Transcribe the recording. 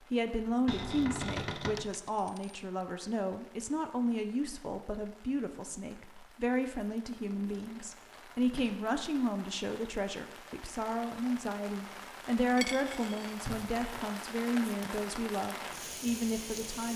He had been loaned a king snake, which, as all nature lovers know, is not only a useful but a beautiful snake, very friendly to human beings. And he came rushing home to show the treasure, deep sorrow and anxiety. And there are dreadful moments when death comes very near those we love, even if for the time